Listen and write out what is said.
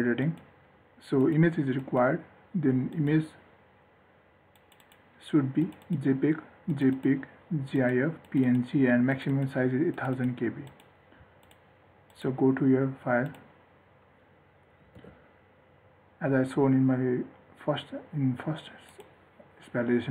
editing. So image is required, then image should be JPEG, GIF, PNG, and maximum size is 1000 KB. So go to your file, as I shown in my first validation.